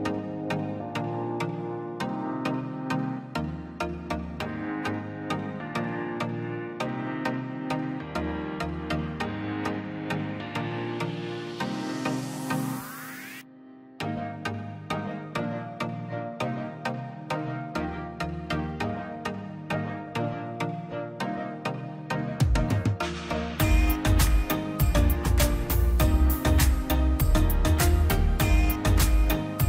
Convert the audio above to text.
(no speech)